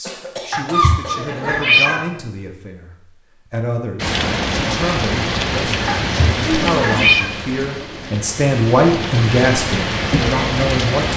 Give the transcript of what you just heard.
She wished that she had never gone into the affair. At others, she trembled because she was paralyzed with fear and stand white and gasping without knowing what